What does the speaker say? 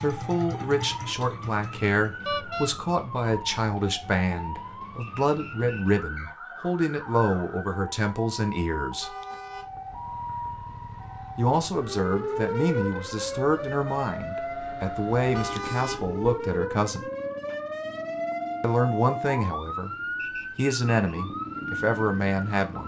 Her full, rich, short black hair was caught by a childish band of blood-red ribbon, holding it low over her temples and ears. You also observed that Mimi was disturbed in her mind at the way Mr. Caswell looked at her cousin. I learned one thing, however. He is an enemy, if ever a man had one.